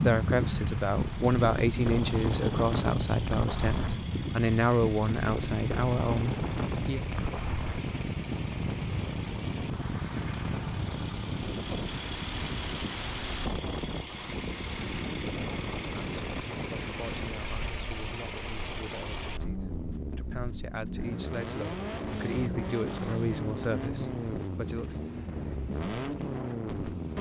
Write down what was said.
There are crevices one about 18 inches across outside Bowers' tent, and a narrow one outside our own. £100 to add to each sledge load could easily do it on a reasonable surface, but it looks